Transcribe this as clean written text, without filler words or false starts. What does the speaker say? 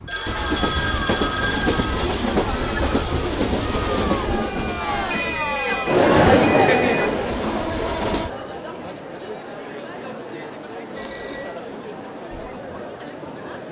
(no speech)